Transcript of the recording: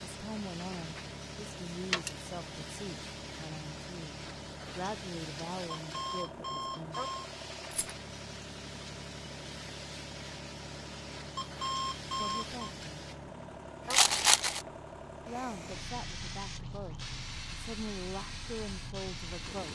As time went on, this disease of self-deceit went on too, gradually devouring the gift that was in it. What do you think? Round but sat with her back to both, and suddenly laughter and folds of her cloak